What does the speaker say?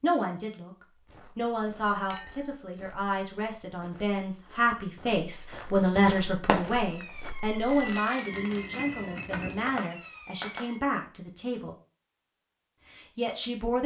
No one did look. No one saw how pitifully her eyes rested on Ben's happy face when the letters were put away, and no one minded the new gentleness in her manner as she came back to the table. Yet she bore